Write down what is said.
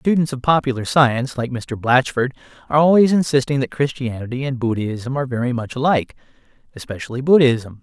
Students of popular science, like Mr. Blatchford, are always insisting that Christianity and Buddhism are very much alike, especially Buddhism.